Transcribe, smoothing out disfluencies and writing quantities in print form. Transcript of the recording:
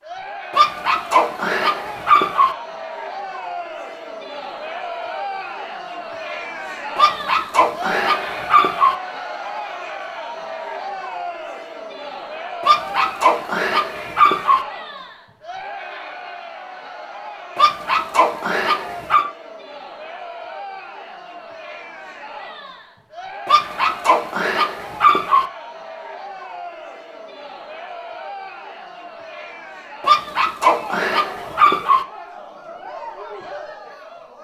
(no speech)